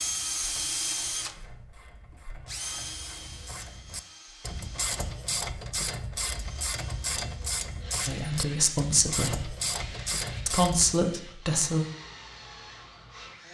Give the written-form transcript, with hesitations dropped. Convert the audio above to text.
responsibly. Consulate, desolate.